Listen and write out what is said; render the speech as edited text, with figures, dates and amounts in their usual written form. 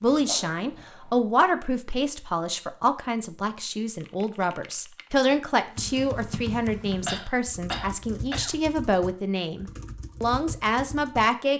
Woolly Shine, a waterproof paste polish for all kinds of black shoes and old rubbers. Children collect 200 or 300 names of persons, asking each to give a bow with the name. Lungs, asthma, backache,